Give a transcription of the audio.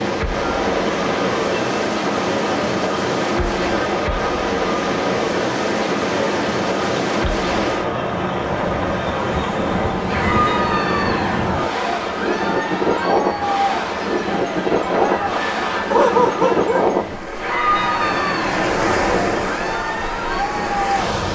(no speech)